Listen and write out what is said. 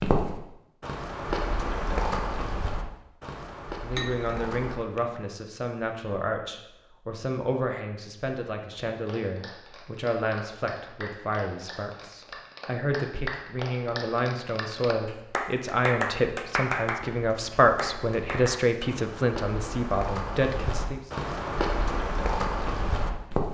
lingering on the wrinkled roughness of some natural arch, or some overhang suspended like a chandelier, which our lamps flecked with fiery sparks. I heard the pick ringing on the limestone soil, its iron tip sometimes giving off sparks when it hit a stray piece of flint on the sea bottom. Dead sleeps.